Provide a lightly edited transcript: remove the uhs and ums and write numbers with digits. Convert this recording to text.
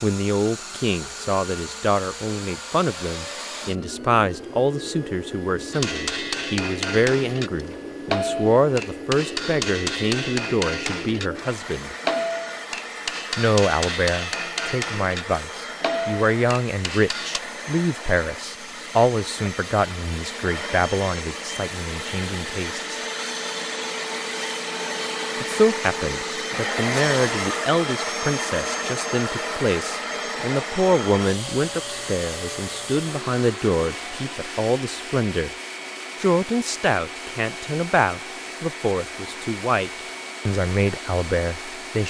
When the old king saw that his daughter only made fun of them and despised all the suitors who were assembled, he was very angry, and swore that the first beggar who came to the door should be her husband. No, Albert, take my advice. You are young and rich. Leave Paris. All is soon forgotten in this great Babylon of excitement and changing tastes. It so happened that the marriage of the eldest princess just then took place, and the poor woman went upstairs and stood behind the door to peep at all the splendor. Short and stout can't turn about, the forest was too white. Things are made, Albert. They